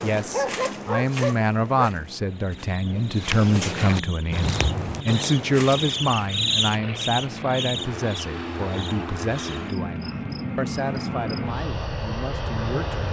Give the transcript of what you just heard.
"Yes, I am a man of honour," said D'Artagnan, determined to come to an end; "and since your love is mine, and I am satisfied I possess it, for I do possess it, do I not? If you are satisfied of my love, you must in your turn